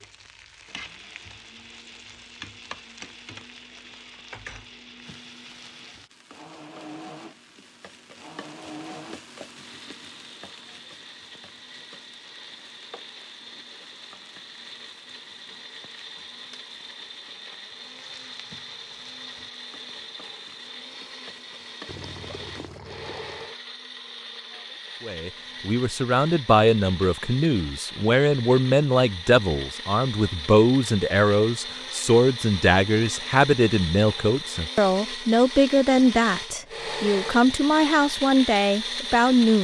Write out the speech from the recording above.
We were surrounded by a number of canoes, wherein were men like devils, armed with bows and arrows, swords and daggers, habited in mailcoats. Girl, no bigger than that. You come to my house one day, about noon.